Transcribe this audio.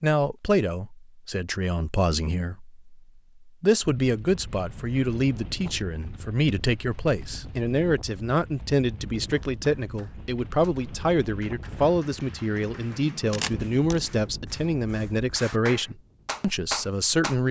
"Now, Plato," said Tryon, pausing here, "this would be a good spot for you to leave the teacher and for me to take your place." In a narrative not intended to be strictly technical, it would probably tire the reader to follow this material in detail through the numerous steps attending the magnetic separation. Conscious of a certain